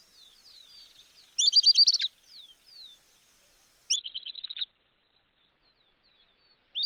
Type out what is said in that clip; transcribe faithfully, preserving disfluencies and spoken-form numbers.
(no speech)